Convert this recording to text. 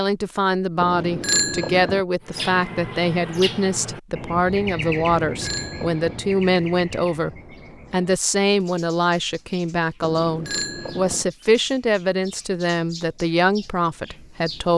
to find the body, together with the fact that they had witnessed the parting of the waters when the two men went over, and the same when Elisha came back alone, was sufficient evidence to them that the young prophet had told